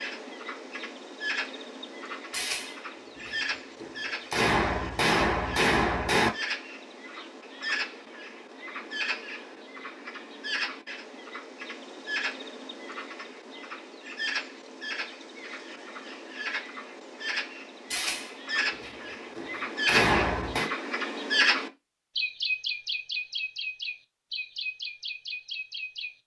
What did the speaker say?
(no speech)